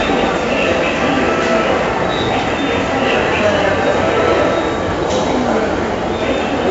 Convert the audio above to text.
(no speech)